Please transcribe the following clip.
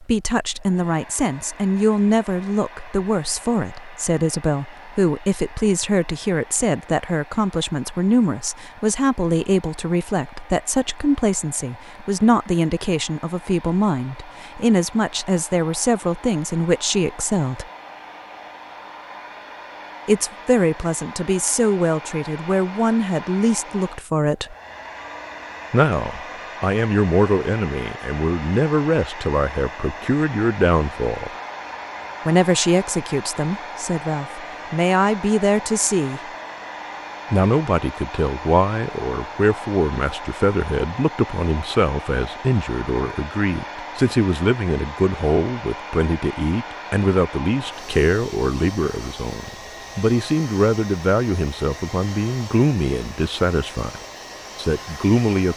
Be touched in the right sense, and you'll never look the worse for it," said Isabel, who, if it pleased her to hear it said that her accomplishments were numerous, was happily able to reflect that such complacency was not the indication of a feeble mind, inasmuch as there were several things in which she excelled. "It's very pleasant to be so well treated where one had least looked for it." "Now, I am your mortal enemy, and will never rest till I have procured your downfall." "Whenever she executes them," said Ralph, "may I be there to see." Now nobody could tell why or wherefore Master Featherhead looked upon himself as injured or aggrieved, since he was living in a good hole with plenty to eat, and without the least care or labor of his own. But he seemed rather to value himself upon being gloomy and dissatisfied, sat gloomily